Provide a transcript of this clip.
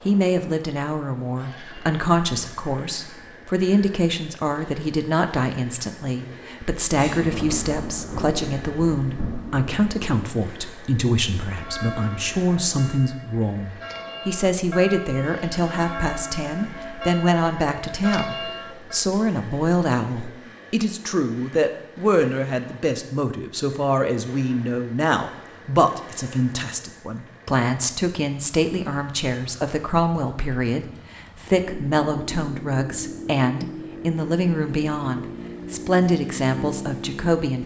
He may have lived an hour or more, unconscious, of course, for the indications are that he did not die instantly, but staggered a few steps, clutching at the wound. I can't account for it. Intuition, perhaps, but I'm sure something's wrong. He says he waited there until 10:30, then went on back to town. Soren a boiled owl. It is true that Werner had the best motive so far as we know now, but it's a fantastic one. Glance took in stately armchairs of the Cromwell period, thick, mellow-toned rugs, and, in the living room beyond, splendid examples of Jacobean